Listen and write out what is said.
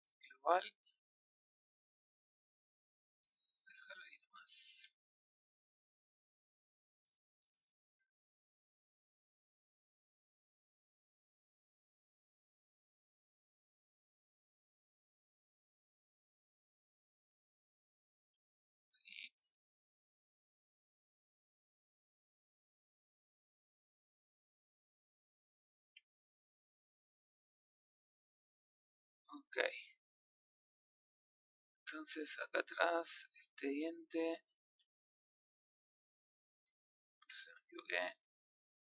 global. Déjalo ahí nomás. Ok, entonces acá atrás este diente, se me equivoqué,